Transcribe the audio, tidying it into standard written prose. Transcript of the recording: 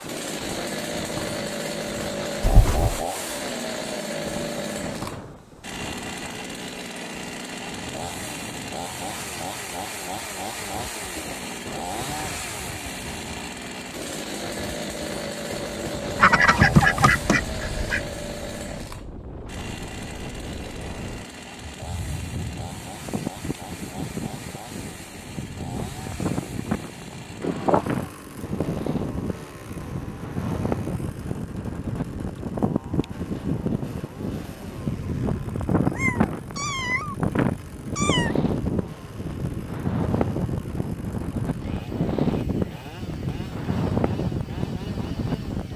(no speech)